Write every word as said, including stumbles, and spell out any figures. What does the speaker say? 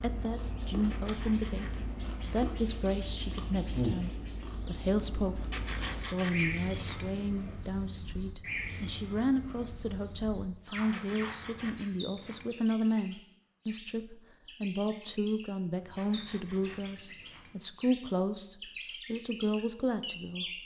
At that, June opened the gate. That disgrace she could never stand. But Hale spoke. She saw him ride swaying down the street, and she ran across to the hotel and found Hale sitting in the office with another man. Miss Tripp and Bob too gone back home to the Bluegrass. At school closed, the little girl was glad to go.